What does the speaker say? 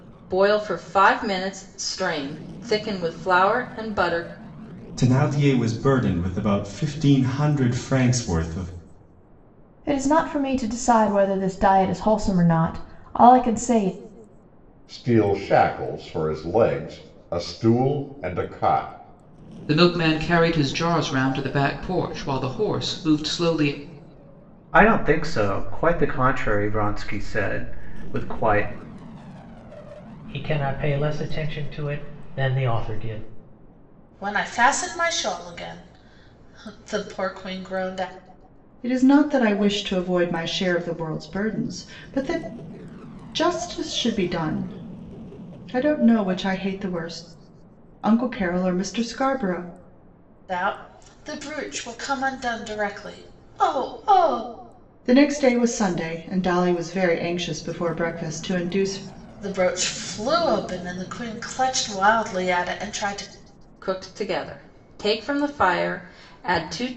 Boil for 5 minutes, strain, thicken with flour and butter. Thénardier was burdened with about 1,500 francs worth of... It is not for me to decide whether this diet is wholesome or not. All I can say... Steel shackles for his legs, a stool, and a cot. The milkman carried his jars round to the back porch, while the horse moved slowly. I don't think so. Quite the contrary, Vronsky said, with quiet... He cannot pay less attention to it than the author did. When I fasten my shawl again, the poor queen groaned out. It is not that I wish to avoid my share of the world's burdens, but that justice should be done. I don't know which I hate the worst, Uncle Carroll or Mr. Scarborough. Doubt the brooch will come undone directly. Oh, oh! The next day was Sunday, and Dolly was very anxious before breakfast to induce... The brooch flew open, and the queen clutched wildly at it and tried to... Cooked together. Take from the fire, add 2